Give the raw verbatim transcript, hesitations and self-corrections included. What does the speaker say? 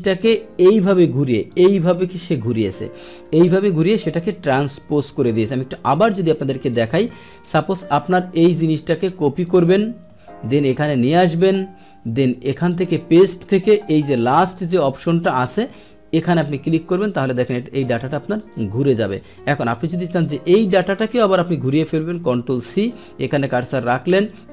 এটাকে এইভাবে ঘুরিয়ে এইভাবে কি সে ঘুরিয়েছে, এইভাবে ঘুরিয়ে সেটাকে ট্রান্সপোজ করে দিয়েছে। আমি একটু আবার যদি আপনাদেরকে দেখাই, সাপোজ আপনার এই জিনিসটাকে কপি করবেন, দেন এখানে নিয়ে আসবেন, দেন এখান থেকে পেস্ট থেকে এই যে লাস্ট যে অপশনটা আছে এখানে আপনি ক্লিক করবেন, তাহলে দেখেন এই ডাটাটা আপনার ঘুরে যাবে। এখন আপনি যদি চান যে এই ডাটাটাকেও আবার আপনি ঘুরিয়ে ফেলবেন, কন্ট্রোল সি, এখানে কার্সার রাখলেন,